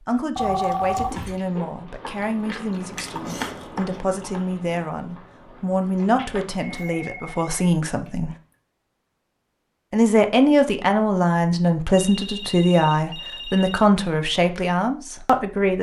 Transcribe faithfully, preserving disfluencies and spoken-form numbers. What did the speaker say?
Uncle J J waited to hear no more, but carrying me to the music stool and depositing me thereon, warned me not to attempt to leave it before singing something. And is there any of the animal lines known pleasanter to the eye than the contour of shapely arms? I do not agree that